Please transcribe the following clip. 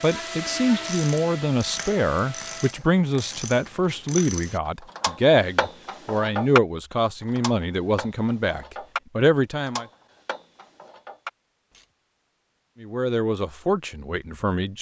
but it seems to be more than a spare, which brings us to that first lead we got. Gag, for I knew it was costing me money that wasn't coming back. But every time where there was a fortune waiting for me